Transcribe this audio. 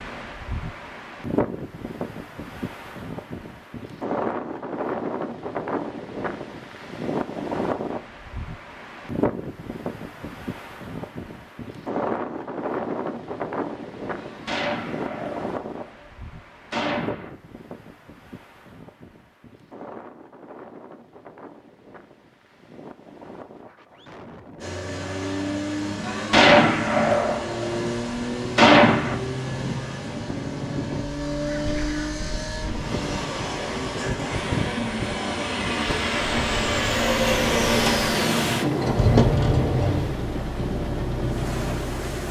(no speech)